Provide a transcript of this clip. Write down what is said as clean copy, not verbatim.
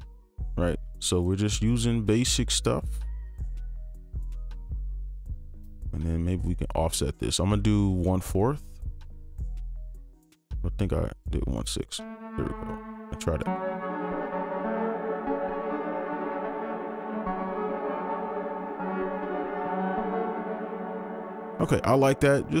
right? So we're just using basic stuff. And then maybe we can offset this. I'm gonna do 1/4. I think I did 1/6. There we go. I tried it. Okay, I like that.